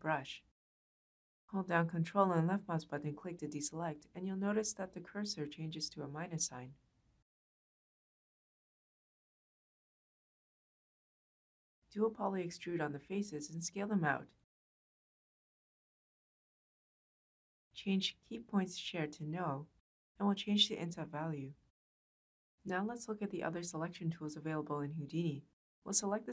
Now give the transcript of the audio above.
brush. Hold down Ctrl and left mouse button and click to deselect, and you'll notice that the cursor changes to a minus sign. Dual poly extrude on the faces and scale them out. Change Keep Points Shared to No, and we'll change the inset value. Now let's look at the other selection tools available in Houdini. We'll select the